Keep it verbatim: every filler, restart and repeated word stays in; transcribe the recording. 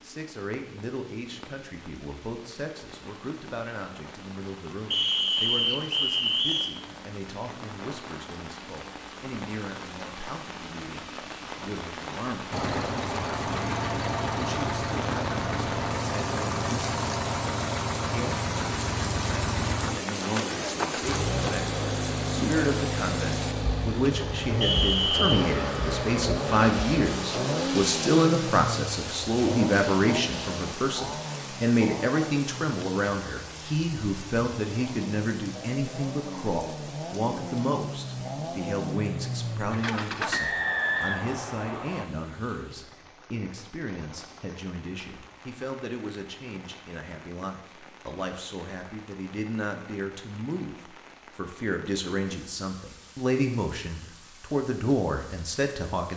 Six or eight middle-aged country people of both sexes were grouped about an object in the middle of the room. They were noiselessly busy, and they talked in whispers when they spoke. Any nearer and more palpable meeting would have alarmed Missus Maclntyre, but she was still rather puzzled and said, lucidly, "Yes, Mister Frank," and no longer so vaguely vexed as the spirit of the convent, with which she had been permeated for the space of five years, was still in the process of slow evaporation from her person, and made everything tremble around her. He who felt that he could never do anything but crawl, walk at the most, beheld wings sprouting on either side, on his side and on hers. Inexperience had joined issue. He felt that it was a change in a happy life, a life so happy that he did not dare to move for fear of disarranging something. Lady motioned toward the door and said to Hawkins,